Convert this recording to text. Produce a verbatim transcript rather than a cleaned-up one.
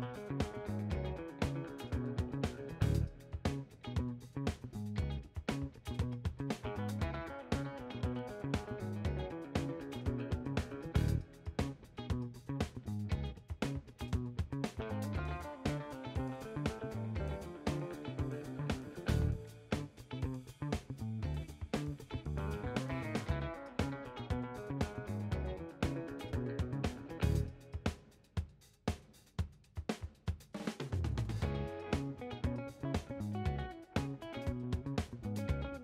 (no speech)